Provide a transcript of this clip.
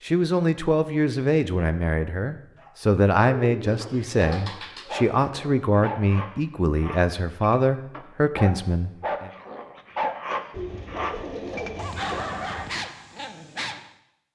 She was only 12 years of age when I married her, so that I may justly say, she ought to regard me equally as her father, her kinsman.